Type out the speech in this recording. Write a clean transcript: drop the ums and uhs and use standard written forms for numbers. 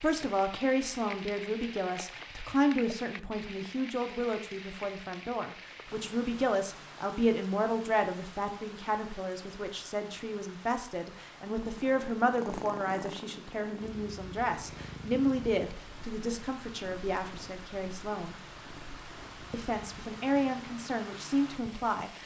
First of all, Carrie Sloane dared Ruby Gillis to climb to a certain point in the huge old willow tree before the front door, which Ruby Gillis, albeit in mortal dread of the fat green caterpillars with which said tree was infested, and with the fear of her mother before her eyes if she should tear her new muslin dress, nimbly did, to the discomfiture of the aforesaid Carrie Sloane. They fenced with an airy unconcern which seemed to imply